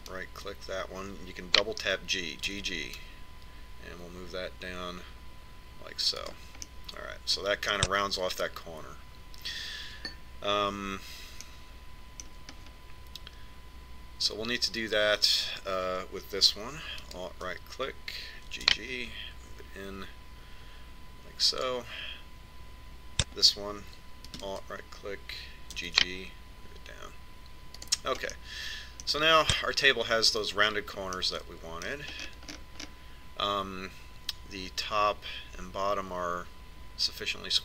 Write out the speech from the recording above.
right click that one. You can double tap GG, and we'll move that down like so. Alright, so that kind of rounds off that corner. So we'll need to do that with this one. Alt right click, GG, move it in like so. This one, Alt right click, GG, move it down. Okay, so now our table has those rounded corners that we wanted. The top and bottom are sufficiently square.